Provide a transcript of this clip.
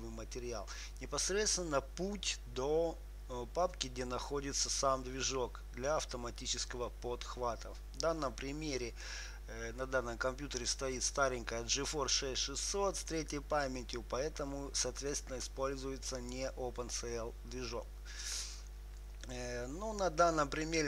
материал. Непосредственно путь до папки, где находится сам движок для автоматического подхвата. В данном примере на данном компьютере стоит старенькая GeForce 6600 с 3-й памятью, поэтому соответственно используется не OpenCL движок. Ну, на данном примере